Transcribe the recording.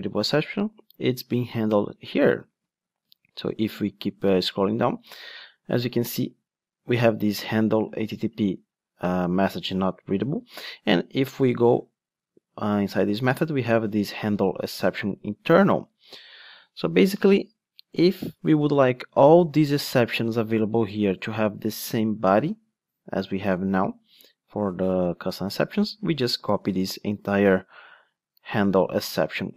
liposuction, it's being handled here. So if we keep scrolling down, as you can see, we have this handle HTTP message not readable, and if we go inside this method, we have this handle exception internal. So basically, if we would like all these exceptions available here to have the same body as we have now for the custom exceptions, we just copy this entire handle exception